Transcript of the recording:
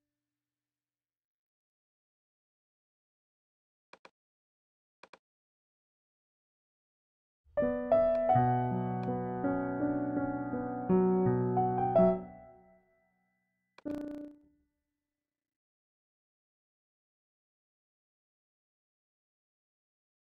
(no speech)